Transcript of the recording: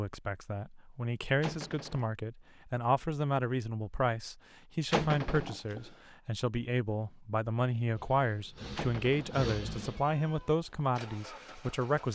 expects that, when he carries his goods to market and offers them at a reasonable price, he shall find purchasers, and shall be able, by the money he acquires, to engage others to supply him with those commodities which are requisite